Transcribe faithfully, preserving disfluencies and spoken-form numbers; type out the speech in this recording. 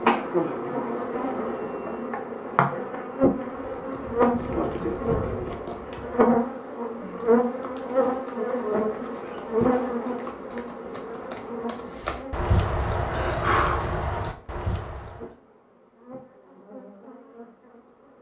(no speech)